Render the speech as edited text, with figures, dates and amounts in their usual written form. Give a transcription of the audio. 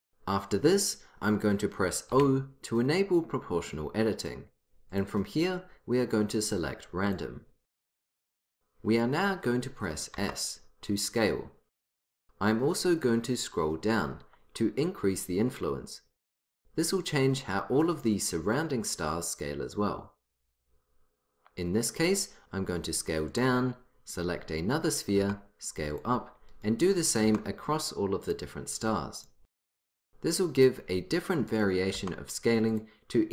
After this, I'm going to press O to enable proportional editing, and from here we are going to select Random. We are now going to press S to scale. I'm also going to scroll down to increase the influence. This will change how all of the surrounding stars scale as well. In this case, I'm going to scale down, select another sphere, scale up, and do the same across all of the different stars. This will give a different variation of scaling to